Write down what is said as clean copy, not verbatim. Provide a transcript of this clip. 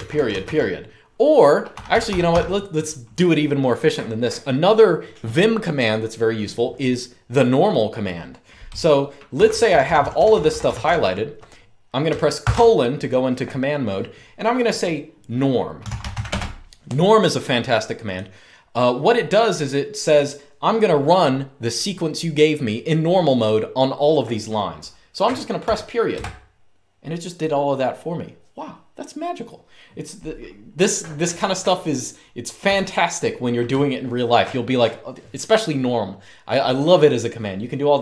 period. Or, actually, you know what? Let's do it even more efficient than this. Another Vim command that's very useful is the normal command. So let's say I have all of this stuff highlighted. I'm going to press colon to go into command mode, and I'm going to say norm. Norm is a fantastic command. What it does is it says, I'm going to run the sequence you gave me in normal mode on all of these lines. So I'm just going to press period, and it just did all of that for me. Wow, that's magical. This kind of stuff it's fantastic when you're doing it in real life. You'll be like, especially norm. I love it as a command. You can do all